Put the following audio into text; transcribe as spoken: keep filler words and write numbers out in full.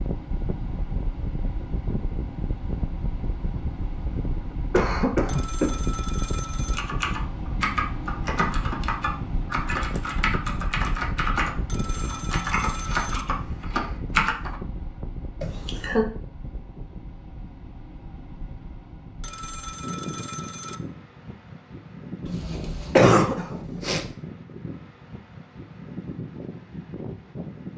(no speech)